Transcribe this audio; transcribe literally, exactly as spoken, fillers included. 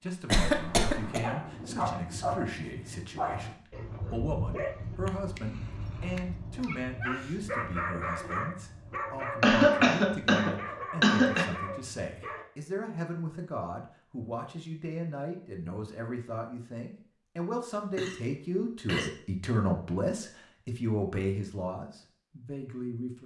Just imagine, if you can, such an excruciating situation. A woman, her husband, and two men who used to be her husbands all come together and think of something to say. Is there a heaven with a God who watches you day and night and knows every thought you think, and will someday take you to eternal bliss if you obey his laws? Vaguely reflective.